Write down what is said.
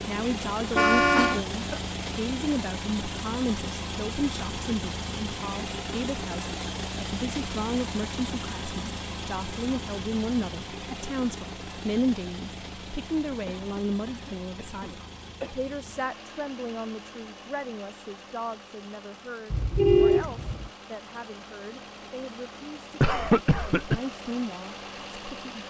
Now we jogged along through the gloom, gazing about in the calm interest at open shops and booths and tall, gabled houses, at the busy throng of merchants and craftsmen, jostling and elbowing one another, at townsfolk, men and dames, picking their way along the muddy coal of a sidewalk. Peter sat trembling on the tree, dreading lest his dogs had never heard, or else that having heard, they had refused to come. The blank stone wall, its crooked,